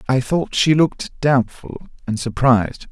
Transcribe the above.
I thought she looked doubtful and surprised.